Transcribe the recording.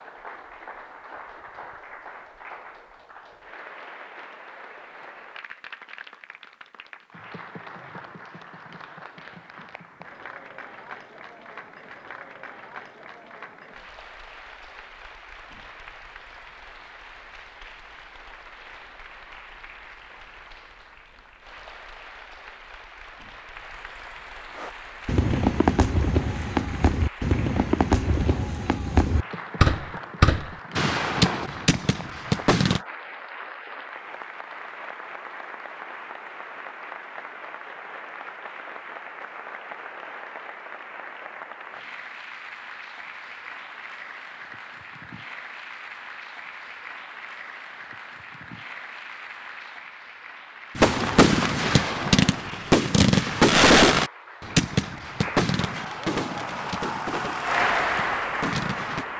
(no speech)